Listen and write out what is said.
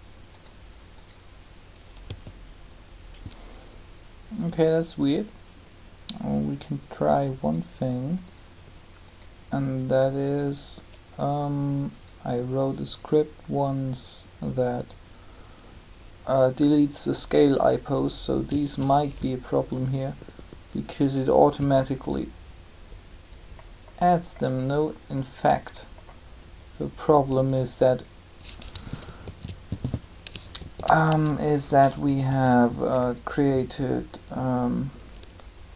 Okay, that's weird. We can try one thing, and that is I wrote a script once that deletes the scale IPOs, so these might be a problem here because it automatically adds them. No, in fact the problem is that we have created